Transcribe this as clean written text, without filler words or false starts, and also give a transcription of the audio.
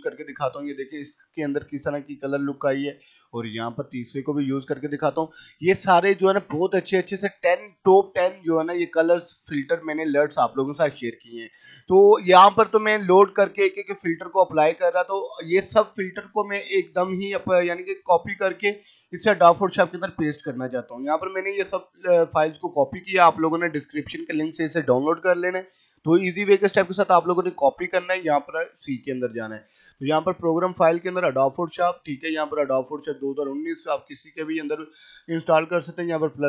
करके दिखाता हूँ। ये देखिए इसके अंदर किस तरह की कलर लुक आई है, और यहाँ पर तीसरे को भी यूज करके दिखाता हूँ। ये सारे जो है ना बहुत अच्छे से टॉप 10 जो है ना ये कलर्स फिल्टर मैंने अलर्ट्स आप लोगों के साथ शेयर किए हैं। तो यहाँ पर तो मैं लोड करके एक एक फिल्टर को अप्लाई कर रहा, तो ये सब फिल्टर को मैं एकदम ही यानी कि कॉपी करके इसे अडोब फोटोशॉप के अंदर पेस्ट करना चाहता हूँ। यहाँ पर मैंने ये सब फाइल्स को कॉपी किया, आप लोगों ने डिस्क्रिप्शन के लिंक से इसे डाउनलोड कर लेना है। तो इजी वे के स्टेप के साथ आप लोगों ने कॉपी करना है, यहाँ पर सी के अंदर जाना है। तो यहाँ पर प्रोग्राम फाइल के अंदर अडोब फोटोशॉप, ठीक है, यहाँ पर अडोब फोटोशॉप 2019 आप किसी के भी अंदर इंस्टॉल कर सकते हैं। यहाँ पर